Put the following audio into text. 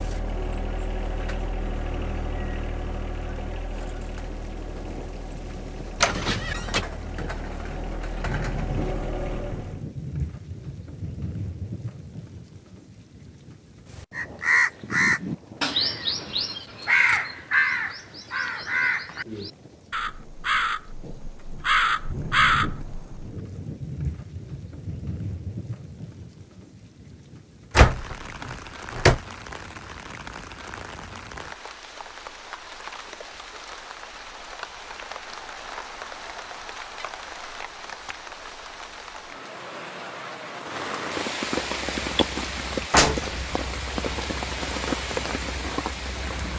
(no speech)